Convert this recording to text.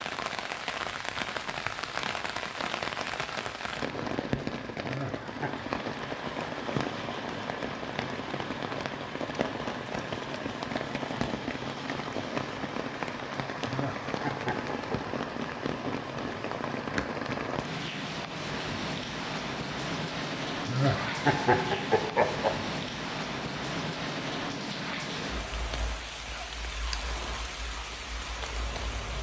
(no speech)